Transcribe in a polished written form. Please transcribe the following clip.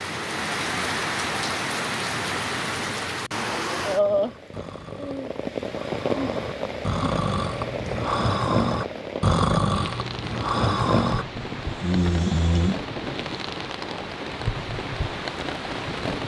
(no speech)